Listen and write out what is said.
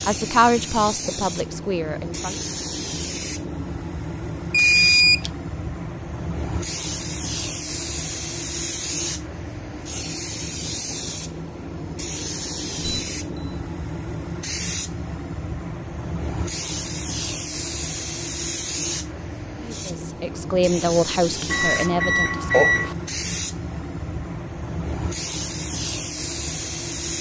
as the carriage passed the public square in front. Jesus, exclaimed the old housekeeper in evident despair.